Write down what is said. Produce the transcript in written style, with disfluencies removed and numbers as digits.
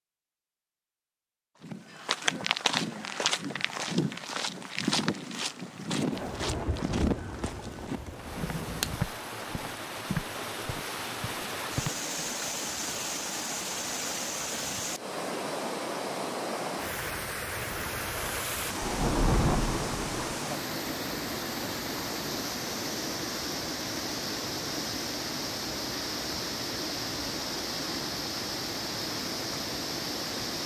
(no speech)